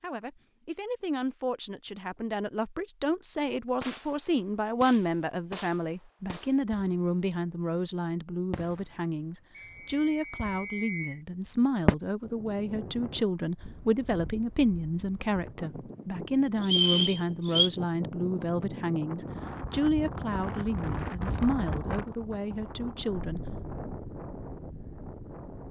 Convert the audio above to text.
However, if anything unfortunate should happen down at Loughbridge, don't say it wasn't foreseen by one member of the family. Back in the dining room behind the rose-lined blue velvet hangings, Julia Cloud lingered and smiled over the way her two children were developing opinions and character. Back in the dining room behind the rose-lined blue velvet hangings, Julia Cloud lingered and smiled over the way her two children